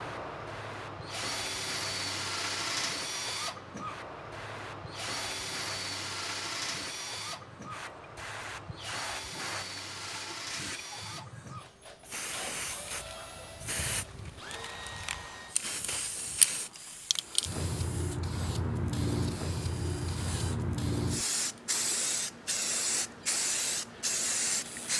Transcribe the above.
(no speech)